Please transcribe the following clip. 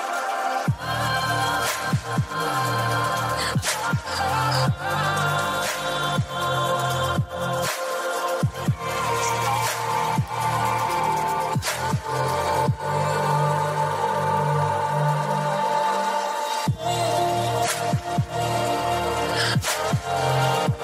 (no speech)